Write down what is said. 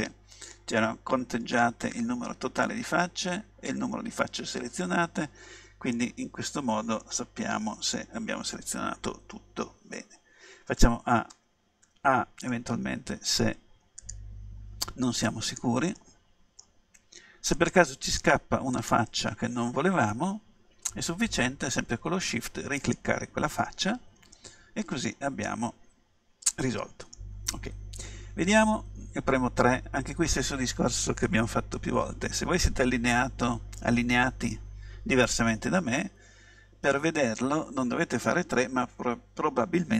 c'erano conteggiate il numero totale di facce e il numero di facce selezionate, quindi in questo modo sappiamo se abbiamo selezionato tutto bene. Facciamo A eventualmente se non siamo sicuri. Se per caso ci scappa una faccia che non volevamo, è sufficiente sempre con lo Shift ricliccare quella faccia e così abbiamo risolto. Ok, vediamo, io premo 3, anche qui stesso discorso che abbiamo fatto più volte. Se voi siete allineati diversamente da me, per vederlo non dovete fare 3, ma probabilmente